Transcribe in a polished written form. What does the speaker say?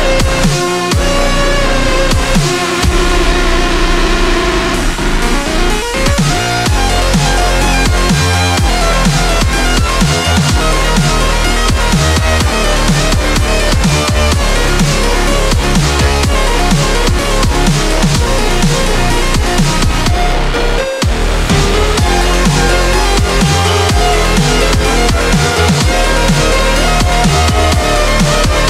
(no speech)